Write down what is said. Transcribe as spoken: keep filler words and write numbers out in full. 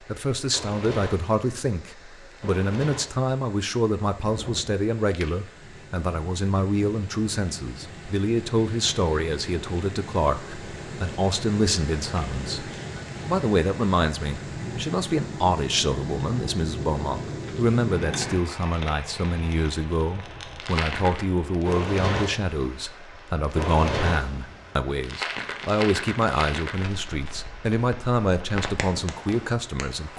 At first astounded, I could hardly think, but in a minute's time I was sure that my pulse was steady and regular, and that I was in my real and true senses. Billy had told his story as he had told it to Clark, and Austin listened in silence. By the way, that reminds me, she must be an oddish sort of woman, this Missus Beaumont. Remember that still summer night so many years ago, when I talked to you of the world beyond the shadows, and of the gaunt man, my ways. I always keep my eyes open in the streets, and in my time I have chanced upon some queer customers and